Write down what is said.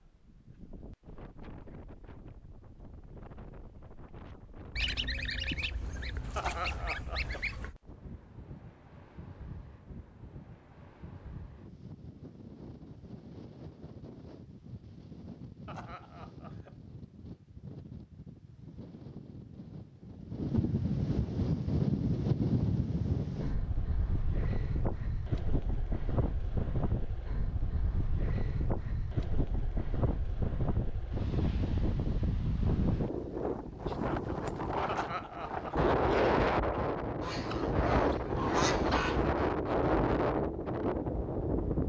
(no speech)